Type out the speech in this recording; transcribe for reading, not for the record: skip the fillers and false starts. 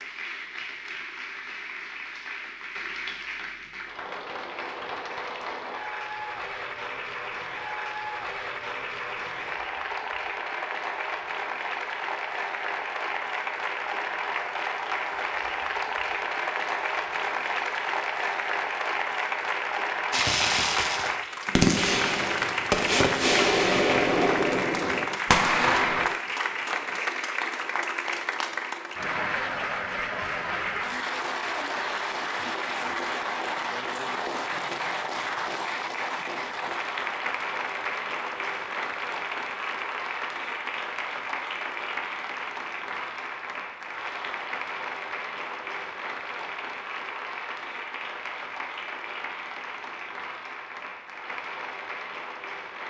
(no speech)